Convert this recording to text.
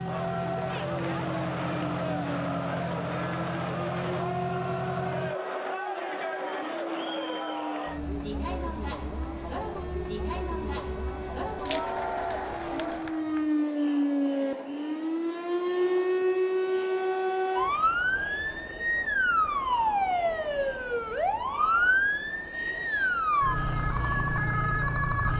(no speech)